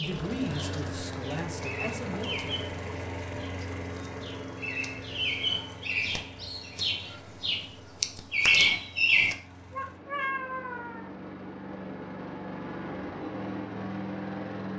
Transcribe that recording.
degrees with Scholastic. That's a military.